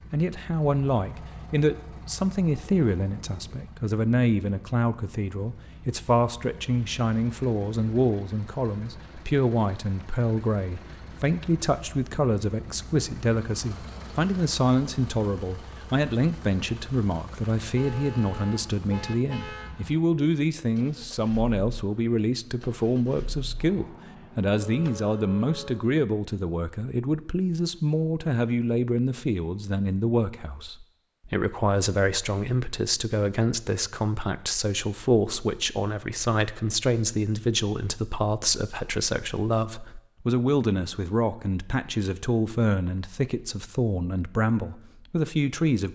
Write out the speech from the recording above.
and yet how unlike, in that something ethereal in its aspect, as of a nave in a cloud cathedral, its far-stretching shining floors and walls and columns, pure white and pearl grey, faintly touched with colours of exquisite delicacy. Finding the silence intolerable, I at length ventured to remark that I feared he had not understood me to the end. "If you will do these things, someone else will be released to perform works of skill, and as these are the most agreeable to the worker, it would please us more to have you labour in the fields than in the workhouse." It requires a very strong impetus to go against this compact social force which on every side constrains the individual into the paths of heterosexual love. It was a wilderness with rock and patches of tall fern and thickets of thorn and bramble, with a few trees of